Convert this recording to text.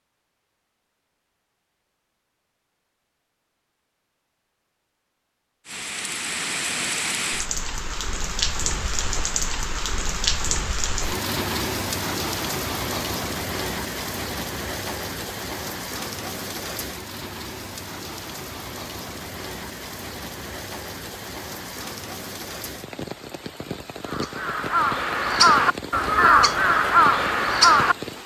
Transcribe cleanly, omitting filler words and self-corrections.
(no speech)